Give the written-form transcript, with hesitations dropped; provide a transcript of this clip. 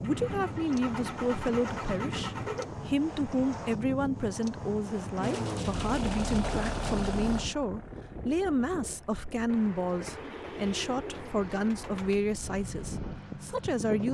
Would you have me leave this poor fellow to perish? Him to whom everyone present owes his life, a hard-beaten track from the main shore, lay a mass of cannon balls and shot for guns of various sizes, such as are used